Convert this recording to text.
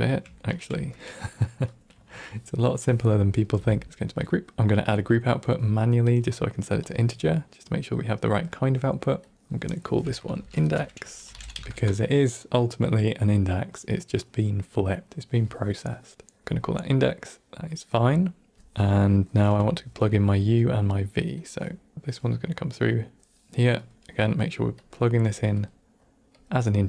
bit, actually. It's a lot simpler than people think. Let's go into my group. I'm going to add a group output manually just so I can set it to integer, just to make sure we have the right kind of output. I'm going to call this one index because it is ultimately an index. It's just been flipped. It's been processed. I'm going to call that index. That is fine. And now I want to plug in my U and my V. So this one's going to come through here. Again, make sure we're plugging this in as an integer.